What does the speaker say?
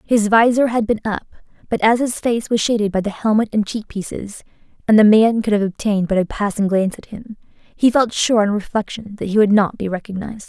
His visor had been up, but as his face was shaded by the helmet and cheek pieces, and the man could have obtained but a passing glance at him, he felt sure on reflection that he would not be recognized.